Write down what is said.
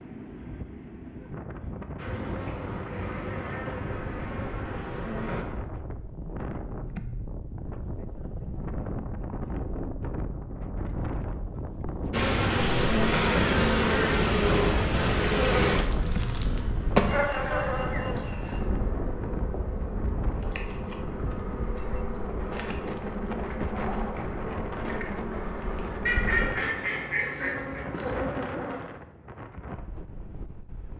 (no speech)